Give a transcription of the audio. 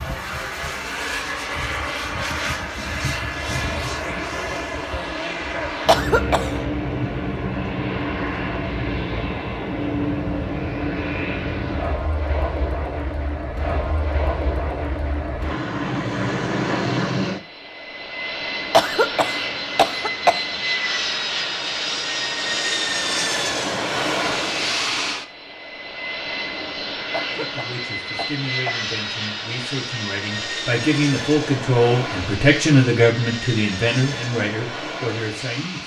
By giving the full control and protection of the government to the inventor and writer for their signees.